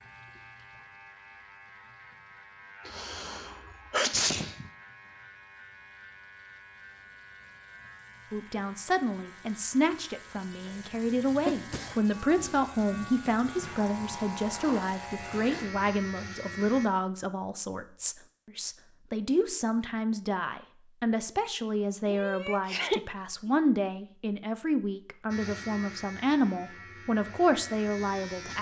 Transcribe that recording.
swooped down suddenly and snatched it from me and carried it away. When the prince got home, he found his brothers had just arrived with great wagon loads of little dogs of all sorts. They do sometimes die, and especially as they are obliged to pass one day in every week under the form of some animal, when of course they are liable to